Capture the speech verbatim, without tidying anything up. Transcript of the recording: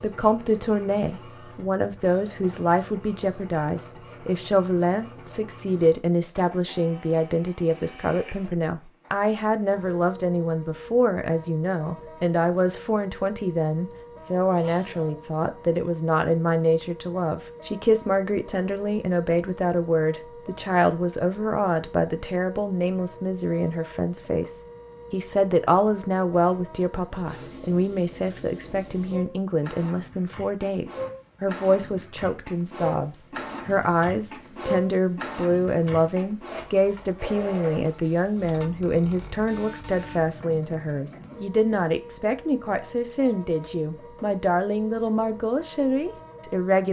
The Comte de Tournay, one of those whose life would be jeopardized if Chauvelin succeeded in establishing the identity of the Scarlet Pimpernel. I had never loved anyone before, as you know, and I was four and twenty then, so I naturally thought that it was not in my nature to love. She kissed Marguerite tenderly and obeyed without a word. The child was overawed by the terrible, nameless misery in her friend's face. He said that all is now well with dear papa, and we may safely expect him here in England in less than four days. Her voice was choked in sobs. Her eyes, tender, blue, and loving, gazed appealingly at the young man, who in his turn looked steadfastly into hers. "You did not expect me quite so soon, did you, my darling little Margot, chérie?" Irregular